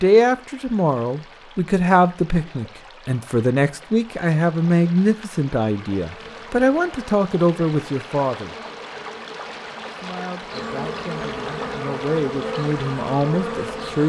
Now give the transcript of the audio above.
day after tomorrow, we could have the picnic. And for the next week, I have a magnificent idea. But I want to talk it over with your father. He smiled in a way which made him almost as curious